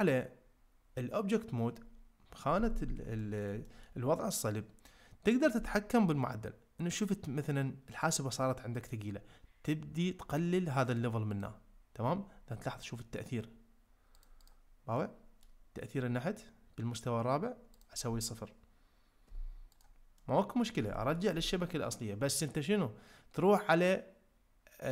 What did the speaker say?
على الاوبجكت مود بخانة الوضع الصلب تقدر تتحكم بالمعدل. انه شفت مثلا الحاسبة صارت عندك ثقيلة، تبدي تقلل هذا الليفل منه. تمام، تلاحظ شوف التأثير باوع تأثير النحت بالمستوى الرابع اسوي 0، ما ماكو مشكلة، ارجع للشبكة الاصلية. بس انت شنو تروح على